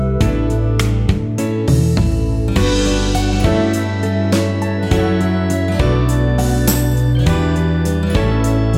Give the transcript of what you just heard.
(no speech)